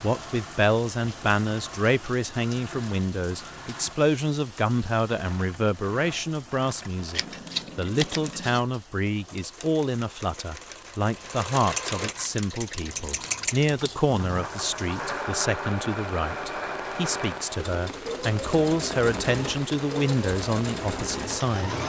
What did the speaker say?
What with bells and banners, draperies hanging from windows, explosions of gunpowder, and reverberation of brass music, the little town of Brieg is all in a flutter, like the hearts of its simple people. Near the corner of the street, the second to the right, he speaks to her, and calls her attention to the windows on the opposite side.